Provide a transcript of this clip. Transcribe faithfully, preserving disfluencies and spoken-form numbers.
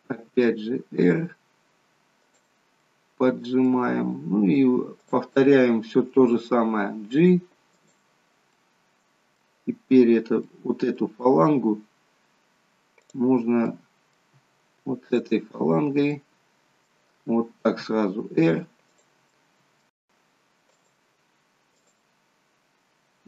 опять же R, поджимаем, ну и повторяем все то же самое G. Теперь это, вот эту фалангу можно вот с этой фалангой, вот так сразу R.